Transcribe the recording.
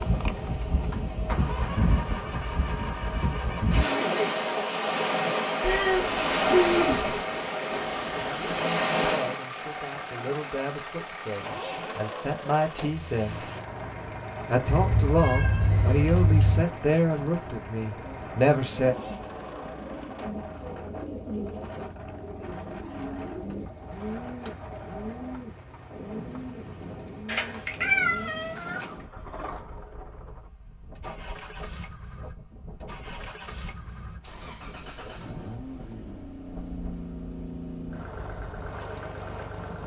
Sit back a little bit, have a quick sip, and set my teeth in. I talked along, but he only sat there and looked at me, never said.